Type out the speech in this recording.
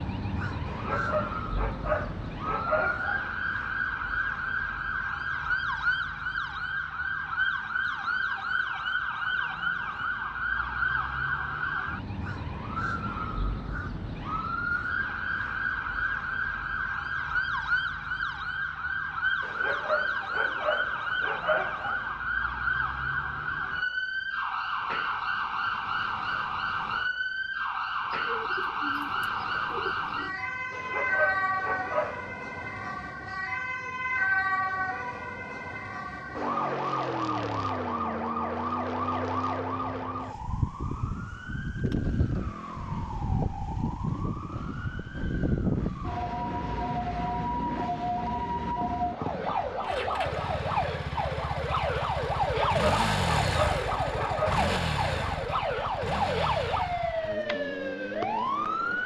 (no speech)